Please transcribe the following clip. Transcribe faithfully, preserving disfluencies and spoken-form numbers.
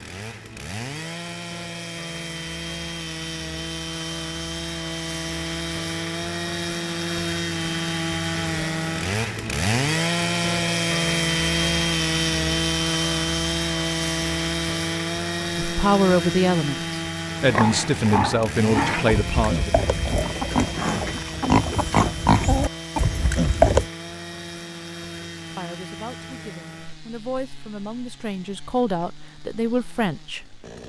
Power over the element. Edmund stiffened himself in order to play the part of the beast. Fire was about to be given when a voice from among the strangers called out that they were French.